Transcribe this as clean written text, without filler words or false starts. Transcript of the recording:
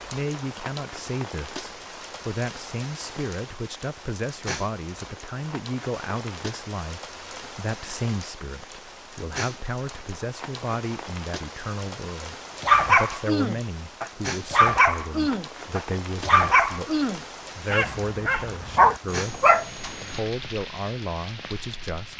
Nay, ye cannot say this. For that same Spirit which doth possess your bodies at the time that ye go out of this life, that same Spirit will have power to possess your body in that eternal world. But there were many who were so hardened that they would not look. Therefore they perished. Earth, behold, will our law, which is just,